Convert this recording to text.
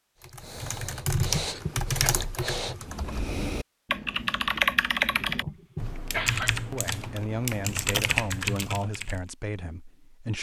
And the young man stayed at home doing all his parents bade him.